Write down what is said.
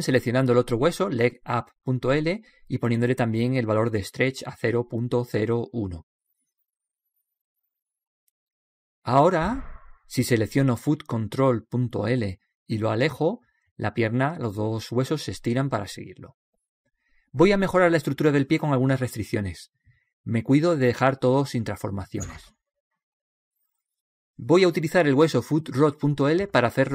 seleccionando el otro hueso, legup.l, y poniéndole también el valor de stretch a 0.01. Ahora, si selecciono footcontrol.l y lo alejo, la pierna, los dos huesos se estiran para seguirlo. Voy a mejorar la estructura del pie con algunas restricciones. Me cuido de dejar todo sin transformaciones. Voy a utilizar el hueso footrod.l para hacer